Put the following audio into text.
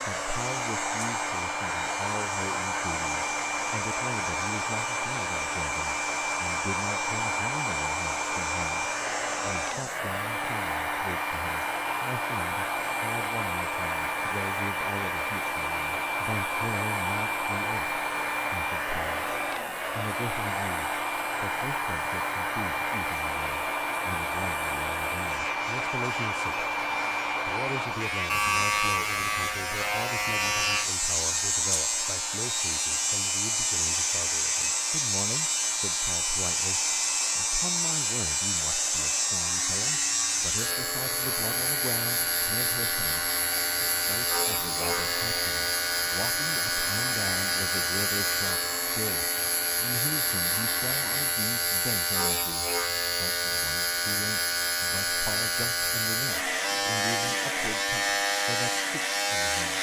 But Paul refused to listen to all her entreaties, and declared that he was not afraid of the devil, and did not turn away from him. And he sat down and spoke to him. My friend, I have one more promise to those who have already heaped on me. Thy prayer not from earth, answered Paul. And the Griffin agreed. The first subject confused easily away, and was lightly along again. Next Galatians 6. The waters of the Atlantic now flow over the country where all this magnificence and power were developed by slow stages from the rude beginnings of barbarism. Good morning, said Paul politely. Upon my word, you must be a strong fellow, but if the sight of the blood on the ground scared her somewhat, the sight of the robber captain walking up and down was a greater shock still. In Houston he fell on his knees bent on mercy, but 1 or 2 inches, but Paul jumped and released, and gave an upward tap, so that 6 in the hand.